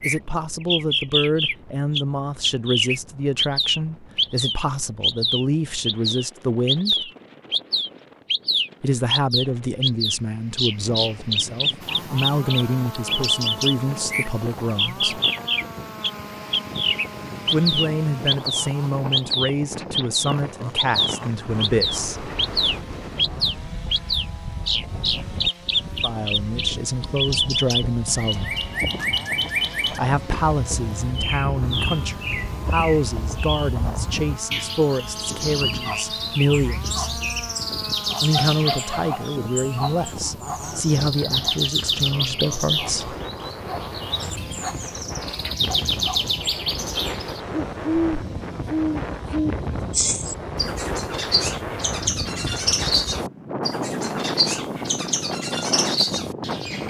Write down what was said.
Is it possible that the bird and the moth should resist the attraction? Is it possible that the leaf should resist the wind? It is the habit of the envious man to absolve himself, amalgamating with his personal grievance the public wrongs. Gwynplaine had been at the same moment raised to a summit and cast into an abyss, file in which is enclosed the Dragon of Solomon. I have palaces in town and country, houses, gardens, chases, forests, carriages, millions. An encounter with a tiger would weary him less. See how the actors exchanged their parts?